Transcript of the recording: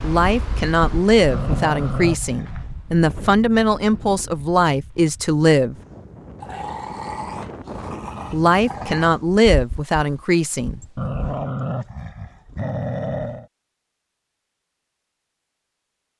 Life cannot live without increasing, and the fundamental impulse of life is to live. Life cannot live without increasing.